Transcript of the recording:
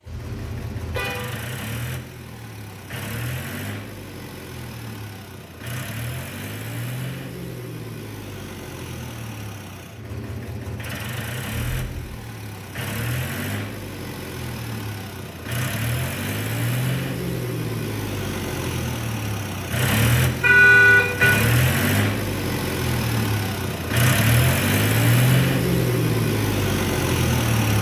(no speech)